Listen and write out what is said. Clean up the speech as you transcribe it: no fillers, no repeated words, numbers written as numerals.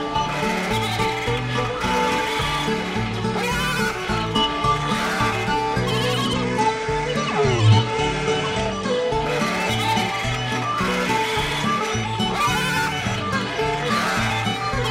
(no speech)